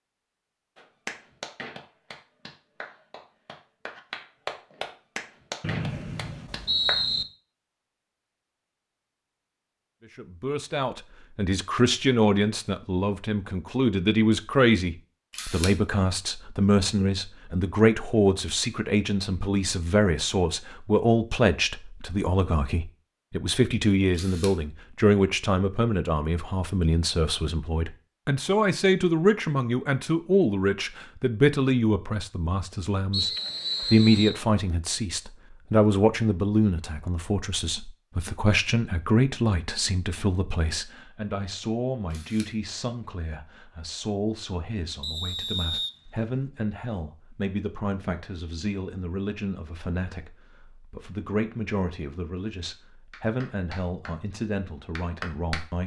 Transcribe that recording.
Bishop burst out, and his Christian audience that loved him concluded that he was crazy. The labour castes, the mercenaries, and the great hordes of secret agents and police of various sorts were all pledged to the oligarchy. It was 52 years in the building, during which time a permanent army of 500,000 serfs was employed. And so I say to the rich among you, and to all the rich, that bitterly you oppress the master's lambs. The immediate fighting had ceased, and I was watching the balloon attack on the fortresses. With the question, a great light seemed to fill the place, and I saw my duty sun clear, as Saul saw his on the way to Damascus. Heaven and hell may be the prime factors of zeal in the religion of a fanatic, but for the great majority of the religious, heaven and hell are incidental to right and wrong.